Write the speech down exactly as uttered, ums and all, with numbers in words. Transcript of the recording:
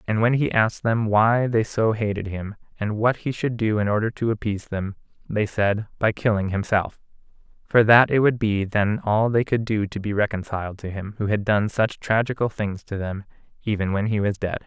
And when he asked them why they so hated him, and what he should do in order to appease them, they said, by killing himself. For that it would be then all they could do to be reconciled to him, who had done such tragical things to them, even when he was dead.